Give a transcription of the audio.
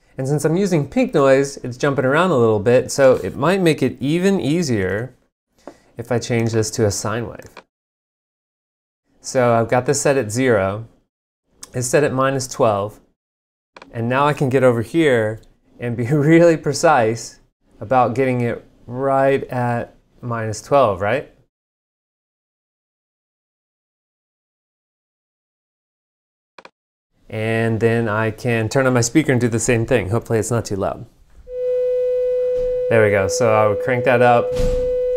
And since I'm using pink noise, it's jumping around a little bit, so it might make it even easier if I change this to a sine wave. So I've got this set at 0, it's set at -12, and now I can get over here and be really precise about getting it right at -12, right? And then I can turn on my speaker and do the same thing. Hopefully it's not too loud. There we go. So I would crank that up.